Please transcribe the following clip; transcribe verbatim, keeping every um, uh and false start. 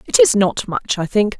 It is not much, I think,